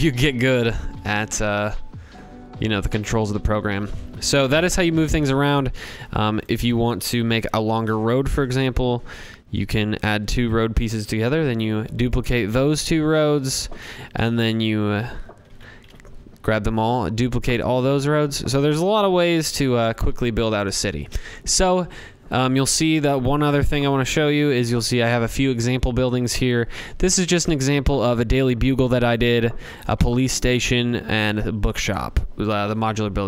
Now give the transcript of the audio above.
you get good at, you know, the controls of the program. So that is how you move things around. If you want to make a longer road, for example, you can add 2 road pieces together, then you duplicate those 2 roads, and then you grab them all, duplicate all those roads. So there's a lot of ways to quickly build out a city. So you'll see that one other thing I want to show you is you'll see I have a few example buildings here. This is just an example of a Daily Bugle that I did, a police station, and a bookshop, the modular building.